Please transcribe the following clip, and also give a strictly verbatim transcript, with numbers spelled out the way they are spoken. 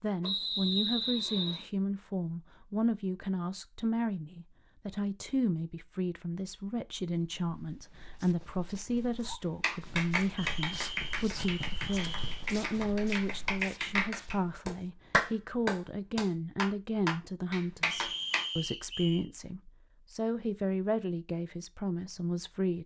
Then, when you have resumed human form, one of you can ask to marry me, that I too may be freed from this wretched enchantment, and the prophecy that a stork would bring me happiness would be fulfilled. Not knowing in which direction his path lay, he called again and again to the hunters he was experiencing. So he very readily gave his promise and was freed.